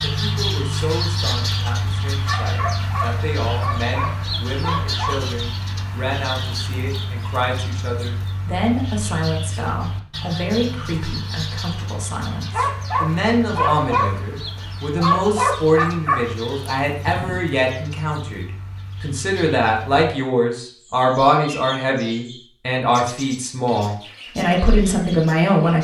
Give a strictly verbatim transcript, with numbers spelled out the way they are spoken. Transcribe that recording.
The people were so astonished at this strange sight that they all, men, women, and children, ran out to see it and cried to each other. Then a silence fell, a very creepy, uncomfortable silence. The men of Ahmednugger were the most sporting individuals I had ever yet encountered. Consider that, like yours, our bodies are heavy and our feet small. And I put in something of my own when I